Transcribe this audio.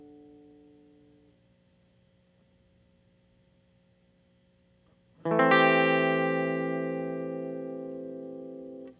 (no speech)